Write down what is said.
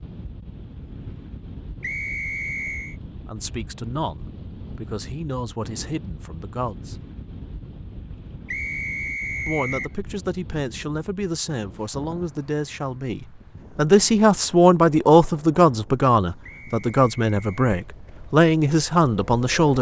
and speaks to none because he knows what is hidden from the gods. Sworn that the pictures that he paints shall never be the same for so long as the days shall be, and this he hath sworn by the oath of the gods of Pegana, that the gods may never break, laying his hand upon the shoulder